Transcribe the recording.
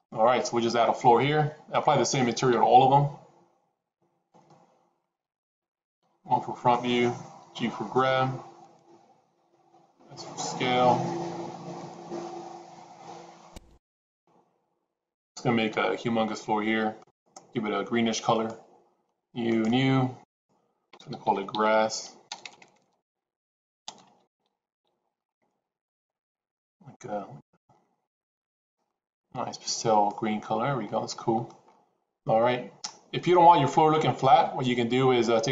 All right, so we'll just add a floor here. Apply the same material to all of them. One for front view, G for grab, S for scale. It's gonna make a humongous floor here. Give it a greenish color. New. I'm gonna call it grass. Like a nice pastel green color. There we go. It's cool. All right. If you don't want your floor looking flat, what you can do is take